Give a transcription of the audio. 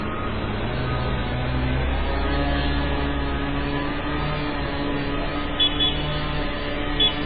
(no speech)